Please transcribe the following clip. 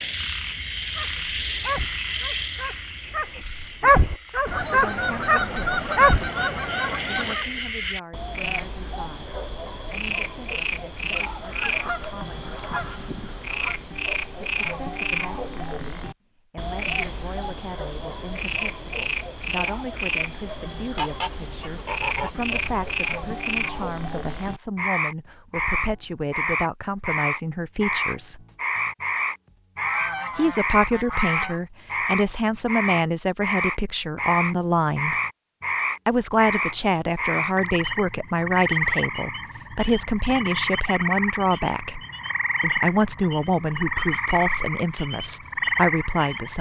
One can also with over 300 yards per RB5, and in the center of an aesthetic artistic colony. The success of the Magic movie and last year's Royal Academy was incontestable, not only for the intrinsic beauty of the picture, but from the fact that the personal charms of the handsome woman were perpetuated without compromising her features. He is a popular painter, and as handsome a man as ever had a picture on the line. I was glad of a chat after a hard day's work at my writing table, but his companionship had one drawback. "I once knew a woman who proved false and infamous," I replied with